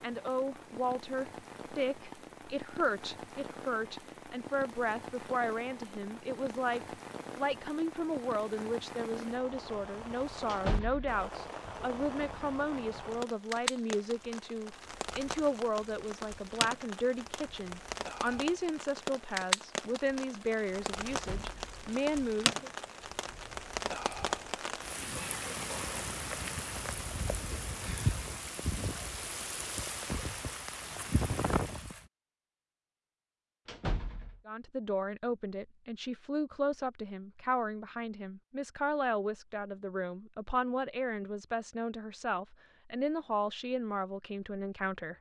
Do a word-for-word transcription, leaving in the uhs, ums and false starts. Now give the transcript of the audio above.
And oh, Walter, Dick, it hurt, it hurt, and for a breath before I ran to him, it was like, like coming from a world in which there was no disorder, no sorrow, no doubts, a rhythmic, harmonious world of light and music into, into a world that was like a black and dirty kitchen. On these ancestral paths, within these barriers of usage, man moved gone to the door and opened it, and she flew close up to him, cowering behind him. Miss Carlyle whisked out of the room, upon what errand was best known to herself, and in the hall she and Marvell came to an encounter.